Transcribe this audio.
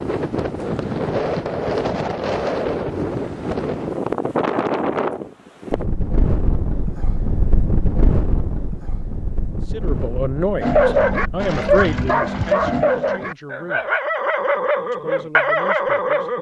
Considerable annoyance. I am afraid we must ask you to change your route. Disposal of the newspapers